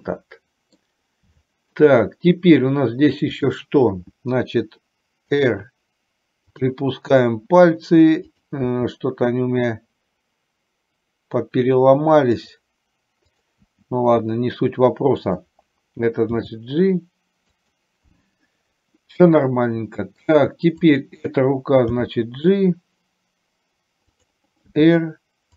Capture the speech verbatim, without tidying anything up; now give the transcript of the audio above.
Так. Так, теперь у нас здесь еще что? Значит, R. Припускаем пальцы. Что-то они у меня попереломались. Ну ладно, не суть вопроса. Это значит G. Все нормальненько. Так, теперь эта рука значит G. R.